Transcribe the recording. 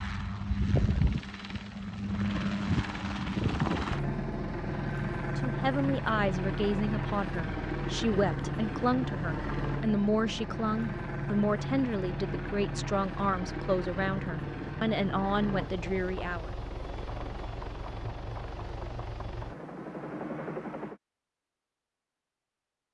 Two heavenly eyes were gazing upon her. She wept and clung to her, and the more she clung, the more tenderly did the great strong arms close around her. On and on went the dreary hour.